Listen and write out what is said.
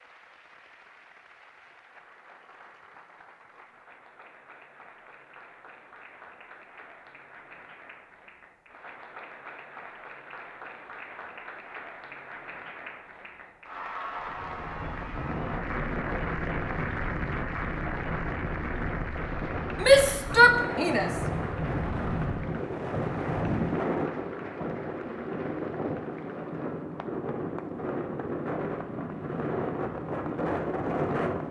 Mr. Penis.